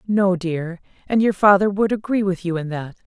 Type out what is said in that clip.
No, dear, and your father would agree with you in that.